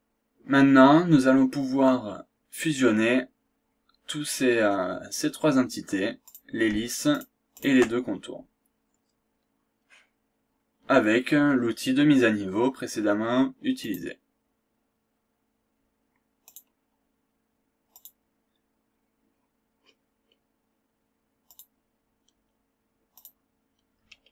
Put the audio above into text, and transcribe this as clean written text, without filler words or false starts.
Maintenant, nous allons pouvoir fusionner tous ces 3 entités, l'hélice et les 2 contours, avec l'outil de mise à niveau précédemment utilisé.